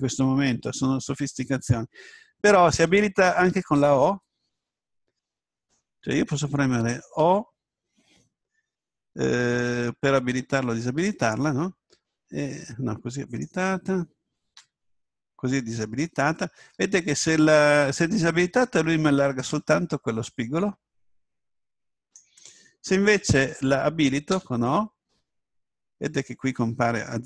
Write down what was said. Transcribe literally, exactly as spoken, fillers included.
questo momento, sono sofisticazioni. Però si abilita anche con la O. Cioè io posso premere O eh, per abilitarla o disabilitarla, no? E, no, così abilitata, così disabilitata. Vedete che se, la, se è disabilitata lui mi allarga soltanto quello spigolo. Se invece la abilito con O, vedete che qui compare